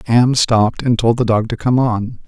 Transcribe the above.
Ham stopped and told the dog to come on.